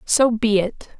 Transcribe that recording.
So be it.